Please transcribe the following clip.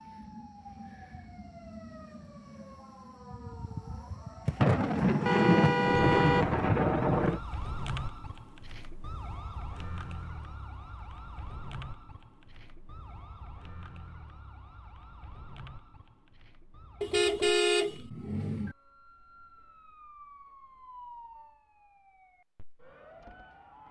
(no speech)